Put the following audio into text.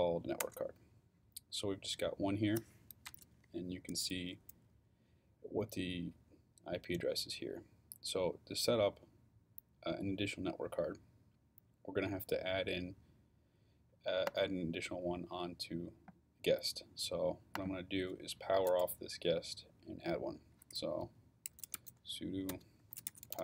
called network card. So we've just got one here, and you can see what the IP address is here. So to set up an additional network card, we're going to have to add an additional one onto guest. So what I'm going to do is power off this guest and add one. So sudo